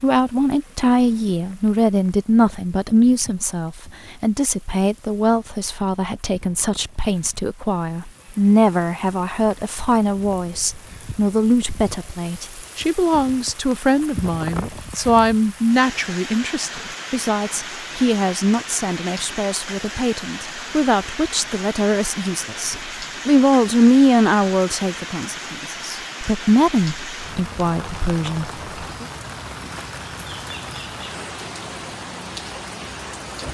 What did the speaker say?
Throughout one entire year, Noureddin did nothing but amuse himself and dissipate the wealth his father had taken such pains to acquire. Never have I heard a finer voice, nor the lute better played. She belongs to a friend of mine, so I'm naturally interested. Besides, he has not sent an express with a patent, without which the letter is useless. Leave all to me and I will take the consequences. But madam, inquired the Persian,